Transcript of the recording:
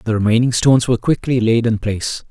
The remaining stones were quickly laid in place.